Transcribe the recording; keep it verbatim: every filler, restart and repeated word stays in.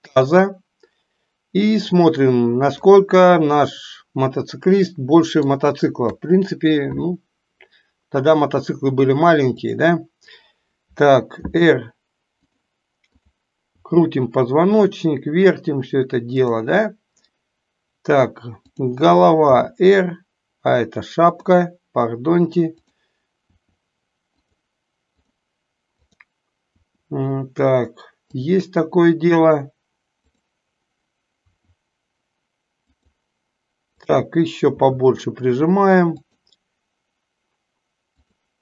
таза и смотрим, насколько наш мотоциклист больше мотоцикла. В принципе, ну, тогда мотоциклы были маленькие, да? Так, R. Крутим позвоночник, вертим все это дело, да? Так, голова R, а это шапка, пардоньте. Так, есть такое дело. Так, еще побольше прижимаем.